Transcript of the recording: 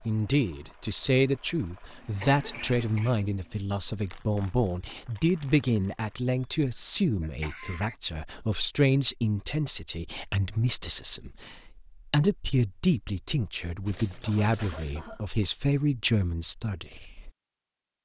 Indeed, to say the truth, that trait of mind in the philosophic bonbon did begin at length to assume a character of strange intensity and mysticism, and appeared deeply tinctured with the diablerie of his favourite German study.